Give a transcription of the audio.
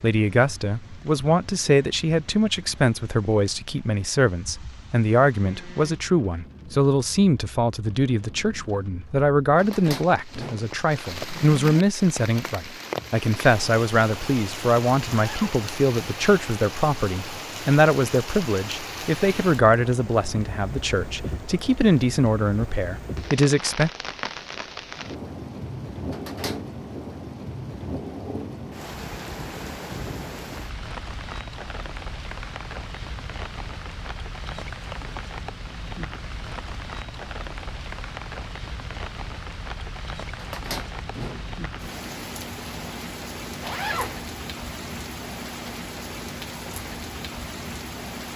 Lady Augusta was wont to say that she had too much expense with her boys to keep many servants, and the argument was a true one. So little seemed to fall to the duty of the churchwarden that I regarded the neglect as a trifle, and was remiss in setting it right. I confess I was rather pleased, for I wanted my people to feel that the church was their property, and that it was their privilege, if they could regard it as a blessing to have the church, to keep it in decent order and repair. It is expected.